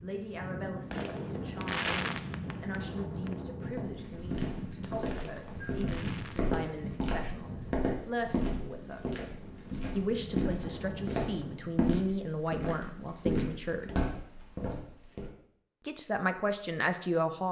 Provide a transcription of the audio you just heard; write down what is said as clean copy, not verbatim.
Lady Arabella said he's a charming, and I should have deemed it a privilege to meet her, to talk to her, even since I am in the confessional, to flirt a little with her. He wished to place a stretch of sea between Mimi and the White Worm while things matured. Gets at my question as to your heart.